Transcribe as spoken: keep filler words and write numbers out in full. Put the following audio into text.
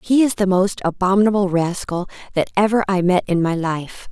He is the most abominable rascal that ever I met in my life.